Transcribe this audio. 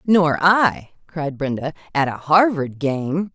"Nor I," cried Brenda, "at a Harvard game."